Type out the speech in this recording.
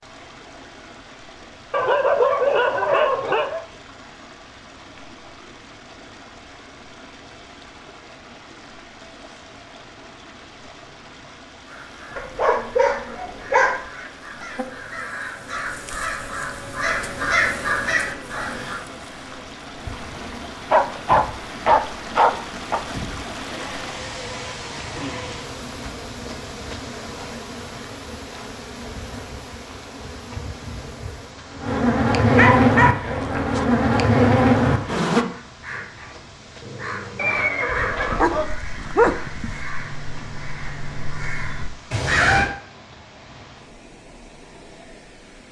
(no speech)